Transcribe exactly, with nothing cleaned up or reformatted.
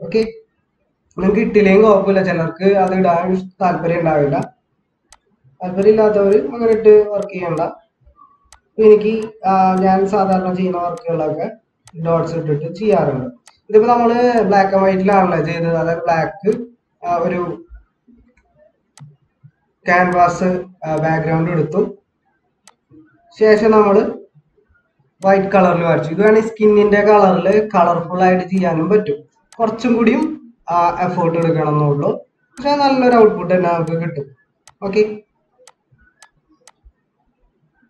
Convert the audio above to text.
Okay, നിങ്ങൾക്ക് ഇട്ടില്ലെങ്കിൽ കുഴപ്പമില്ല. ചിലർക്ക് അത് ഇടാൻ താല്പര്യം ഉണ്ടാവില്ല. താല്പര്യം ഇല്ലാത്തവർ അങ്ങനെ ഇട്ട് വർക്ക് ചെയ്യണ്ട. എനിക്ക് ഞാൻ സാധാരണ ചെയ്യുന്ന വർക്കുകളൊക്കെ ഡോട്ട്സ് ഇട്ടിട്ട് ചെയ്യാറുണ്ട്. ഇതിപ്പോൾ നമ്മൾ ബ്ലാക്ക് ആൻഡ് വൈറ്റിലാണല്ലോ ചെയ്തത്. അതായത് ബ്ലാക്ക് ഒരു ക്യാൻവാസ് ബാക്ക്ഗ്രൗണ്ട് എടുത്തു, ശേഷം നമ്മൾ വൈറ്റ് കളറിൽ വരച്ചു. ഇത് വേണമെങ്കിൽ സ്കിന്നിന്റെ കളറിൽ കളർഫുൾ ആയിട്ട് ചെയ്യാനും പറ്റും. കുറച്ചും കൂടിയും എഫേർട്ട് എടുക്കണം എന്നുള്ളൂ, പക്ഷെ നല്ലൊരു ഔട്ട്പുട്ട് തന്നെ നമുക്ക് കിട്ടും. ഓക്കെ,